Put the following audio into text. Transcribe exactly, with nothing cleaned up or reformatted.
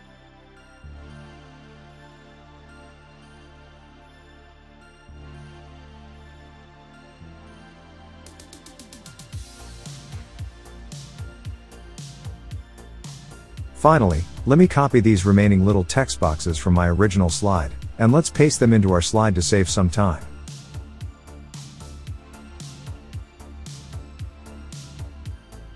Finally, let me copy these remaining little text boxes from my original slide, and let's paste them into our slide to save some time.